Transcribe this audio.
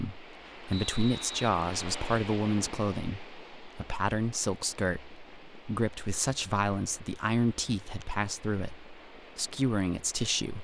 and between its jaws was part of a woman's clothing, a patterned silk skirt, gripped with such violence that the iron teeth had passed through it, skewering its tissue